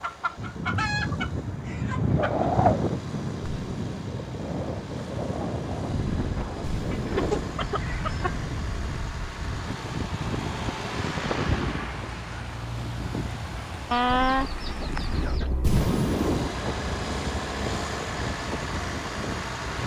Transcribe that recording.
(no speech)